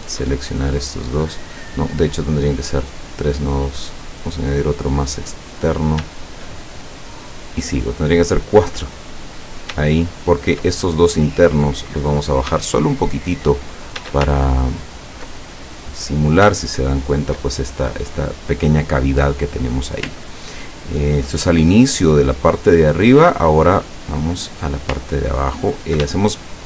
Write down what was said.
seleccionar estos dos. No, de hecho tendrían que ser 3 nodos. Vamos a añadir otro más externo y sigo. Tendrían que ser 4 ahí, porque estos dos internos los vamos a bajar solo un poquitito para simular, si se dan cuenta, pues esta pequeña cavidad que tenemos ahí. Esto es al inicio de la parte de arriba. Ahora vamos a la parte de abajo. Hacemos